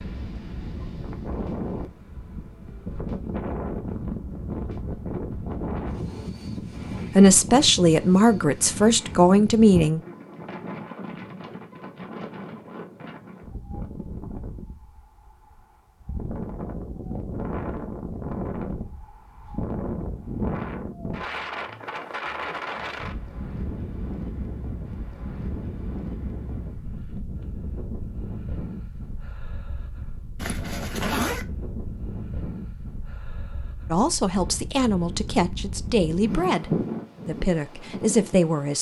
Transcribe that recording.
And especially at Margaret's first going to meeting. It also helps the animal to catch its daily bread. The Piddock, as if they were as